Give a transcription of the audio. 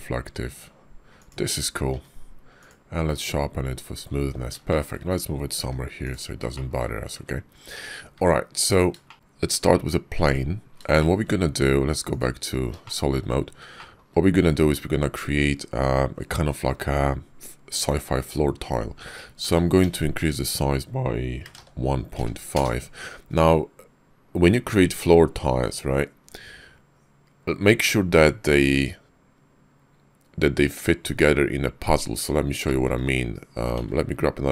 reflective. This is cool. And let's sharpen it for smoothness. Perfect. Let's move it somewhere here so it doesn't bother us, okay? Alright, so let's start with a plane. And what we're gonna do, let's go back to solid mode. What we're gonna do is we're gonna create a kind of like a sci-fi floor tile. So I'm going to increase the size by 1.5. Now, when you create floor tiles, right, make sure that they fit together in a puzzle. So let me show you what I mean. Let me grab another